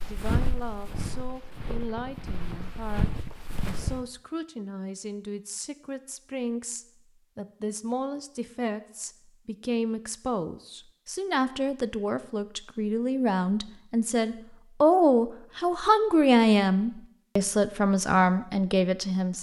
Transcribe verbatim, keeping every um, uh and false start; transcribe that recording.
divine love so enlighten your heart, and so scrutinize into its secret springs, that the smallest defects became exposed. Soon after, the dwarf looked greedily round, and said, "Oh, how hungry I am!" I slid from his arm, and gave it to him,